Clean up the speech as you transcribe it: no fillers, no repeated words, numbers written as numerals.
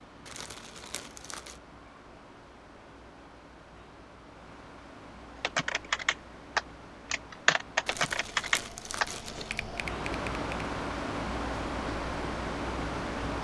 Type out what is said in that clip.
(no speech)